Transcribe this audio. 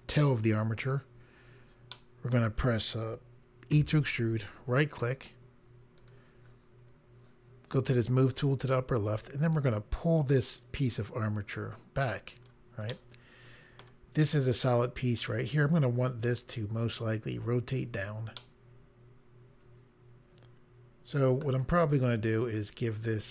tail of the armature. We're going to press E to extrude, right click, go to this move tool to the upper left, and then we're going to pull this piece of armature back, right? This is a solid piece right here. I'm going to want this to most likely rotate down. So what I'm probably going to do is give this